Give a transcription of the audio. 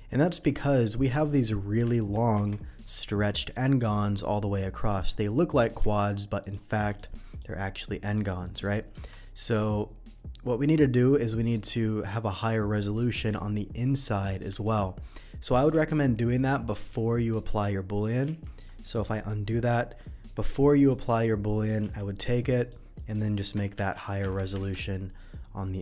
And that's because we have these really long stretched n-gons all the way across. They look like quads, but in fact, they're actually n-gons, right? So what we need to do is we need to have a higher resolution on the inside as well. So I would recommend doing that before you apply your boolean. So if I undo that, before you apply your boolean, I would take it and then just make that higher resolution on the